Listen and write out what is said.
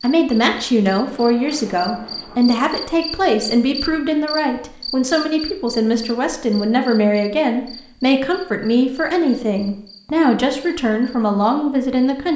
I made the match, 4 years ago, and to have it take place and be proved in the right, when so many people said Mr. Weston would never marry again, may comfort me for anything. Now just returned from a long visit in the country